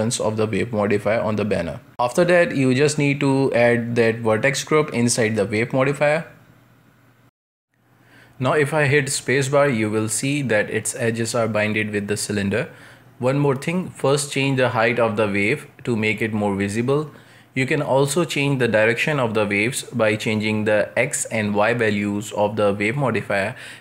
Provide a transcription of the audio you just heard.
of the wave modifier on the banner. After that, you just need to add that vertex group inside the wave modifier. Now if I hit spacebar, you will see that its edges are binded with the cylinder. One more thing, first change the height of the wave to make it more visible. You can also change the direction of the waves by changing the X and Y values of the wave modifier